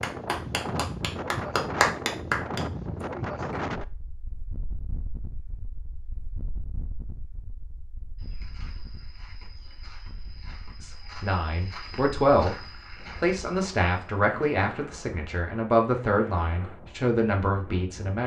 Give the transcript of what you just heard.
(9) Word 12. Place on the staff directly after the signature and above the third line to show the number of beats in a measure.